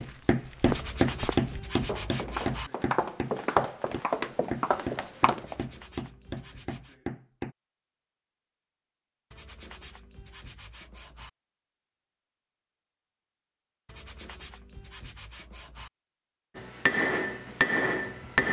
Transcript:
(no speech)